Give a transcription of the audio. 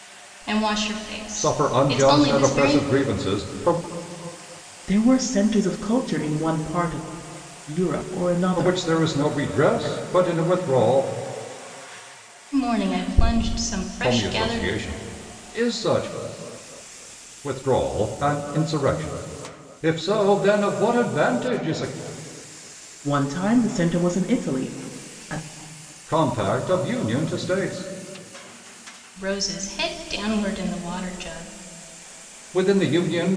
and wash your face. Suffer unjust and oppressive grievances from... There were centers of culture in one part of Europe or another. For which there is no redress, but in a withdrawal. Morning I plunged some fresh gathered... Is such withdrawal an insurrection? If so, then of what advantage is it? One time the center was in Italy. Compact of union to states. Rose's head downward in the water jug. Within the union